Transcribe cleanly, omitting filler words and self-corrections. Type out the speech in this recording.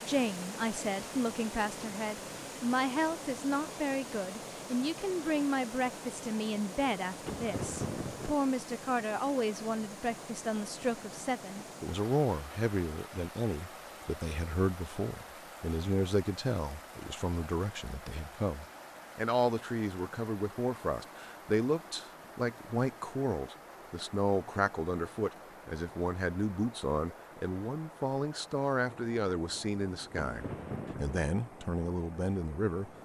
Jane, I said, looking past her head, my health is not very good, and you can bring my breakfast to me in bed after this. Poor Mr. Carter always wanted breakfast on the stroke of 7. It was a roar, heavier than any that they had heard before, and as near as they could tell, it was from the direction that they had come. And all the trees were covered with hoarfrost. They looked like white corals. The snow crackled underfoot, as if one had new boots on, and one falling star after the other was seen in the sky. And then, turning a little bend in the river,